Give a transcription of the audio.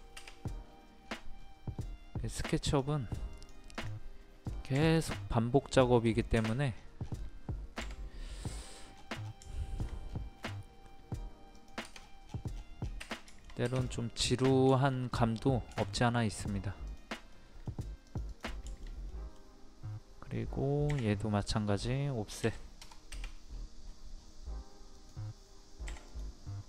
스케치업은 계속 반복 작업이기 때문에 때론 좀 지루한 감도 없지 않아 있습니다. 그리고 얘도 마찬가지 옵셋.